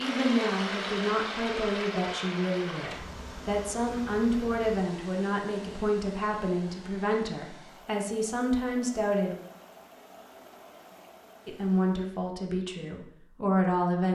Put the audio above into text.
Even now, he did not quite believe that she really would, that some untoward event would not make a point of happening to prevent her, as he sometimes doubted and wonderful to be true, or at all events